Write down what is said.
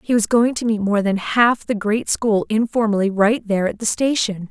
He was going to meet more than half the great school informally right there at the station.